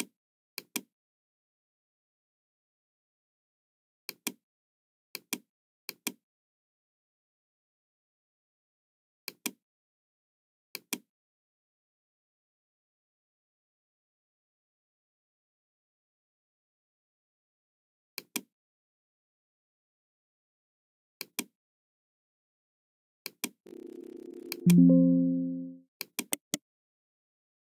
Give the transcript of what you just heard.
(no speech)